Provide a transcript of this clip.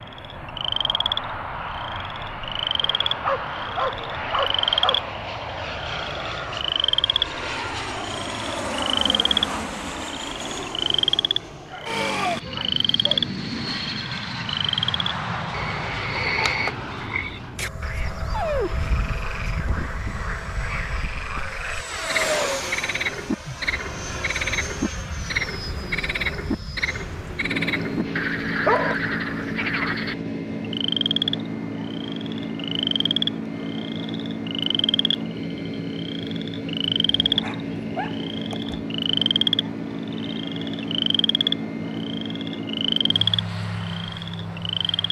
(no speech)